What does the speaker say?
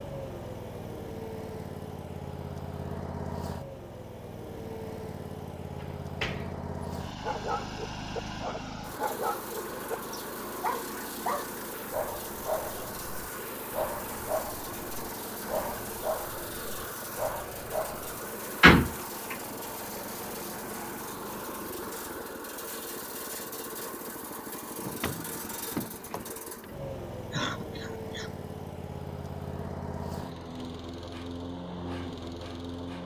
(no speech)